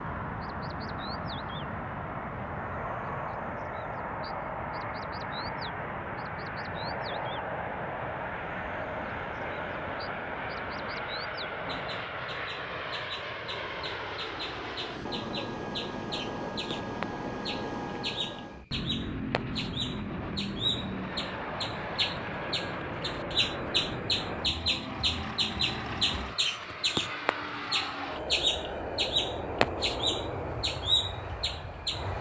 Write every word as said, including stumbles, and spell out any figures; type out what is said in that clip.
(no speech)